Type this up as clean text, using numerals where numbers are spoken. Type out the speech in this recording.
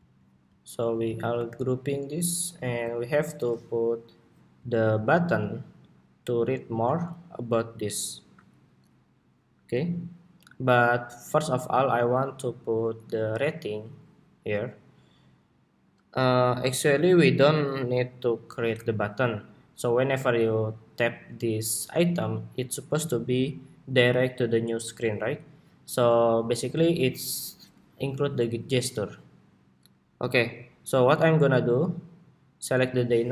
So we are grouping this, and we have to put the button to read more about this. Okay, but first of all, I want to put the rating here. Actually, we don't need to create the button. So whenever you tap this item, it's supposed to be direct to the new screen, right? So basically, it's include the gesture. Okay, so what I'm gonna do, select the